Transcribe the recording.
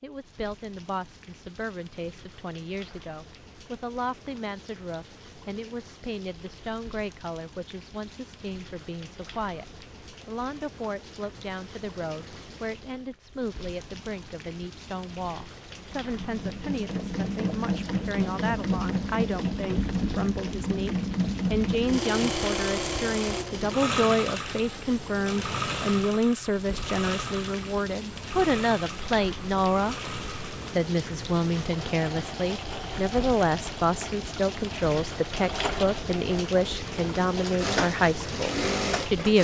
It was built in the Boston suburban taste of 20 years ago, with a lofty mansard roof, and it was painted the stone gray color which is once esteemed for being so quiet. The lawn before it sloped down to the road, where it ended smoothly at the brink of a neat stone wall. 7 pence a penny doesn't think much for carrying all that along, I don't think, grumbled his mate, and Jane's young porter experienced the double joy of faith confirmed and willing service generously rewarded. "Put another plate, Nora," said Mrs. Wilmington carelessly. Nevertheless, Boston still controls the textbook in English and dominates our high school. Should be a